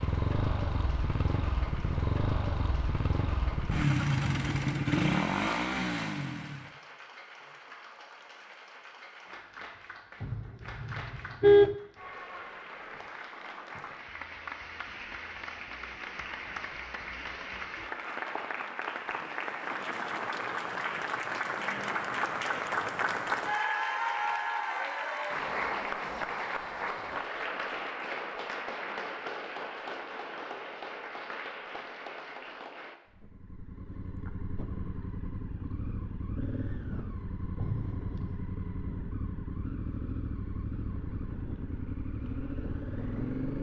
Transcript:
(no speech)